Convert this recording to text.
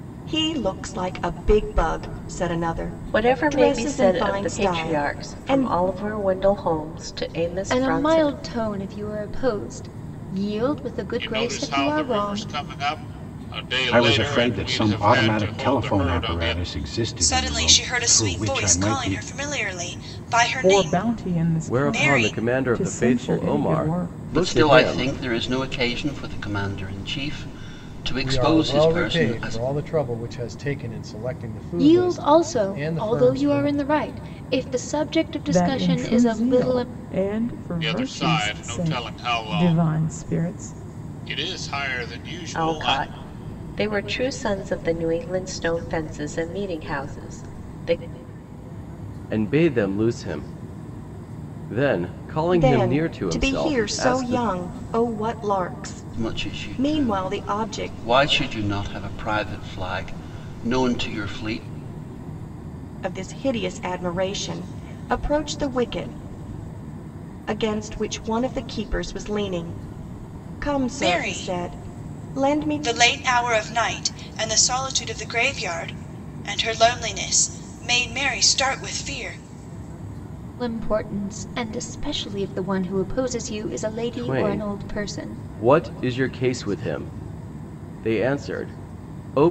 He looks like a big bug, said another. Whatever may be said of the patriarchs, from Oliver Wendell Holmes to Amos Bronson. And a mild tone if you are opposed. Yield with a good grace if you are wrong. I was afraid that some automatic telephone apparatus existed. Suddenly she heard a sweet voice calling her familiarly by her name. Whereupon the commander of the faithful, Omar, but still I think there is no occasion for the commander-in-chief to expose his person as all the trouble which has taken in selecting the food. Yield also, although you are in the right, if the subject of discussion is of little and for the other side, no telling how long. Divine spirits. It is higher than usual. Alcott. They were true sons of the New England stone fences and meeting houses. And bade them loose him. Then, calling him near to himself, to be here so young, oh what larks. Much as you meanwhile do. The object. Why should you not have a private flag, known to your fleet? Of this hideous admiration, approached the wicket, against which one of the keepers was leaning. Come, sir, Mary, he said. Lend me the late hour of night and the solitude of the graveyard, and her loneliness made Mary start with fear. Importance, and especially if the one who opposes you is a lady or an old person. What is your case with him? They answered,